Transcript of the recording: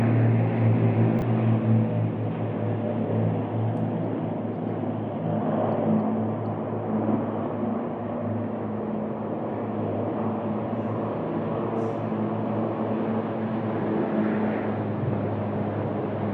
(no speech)